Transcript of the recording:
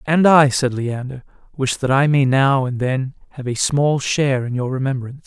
"And I," said Leander, "wish that I may now and then have a small share in your remembrance."